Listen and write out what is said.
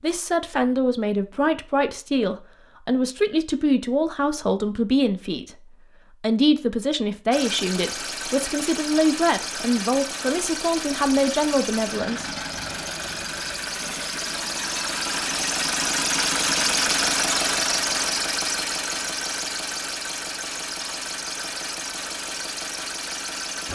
This said fender was made of bright steel, and was strictly taboo to all household and plebeian feet. Indeed, the position, if they assumed it, was considered low-bred, and involved for Mrs. Thornton had no general benevolence.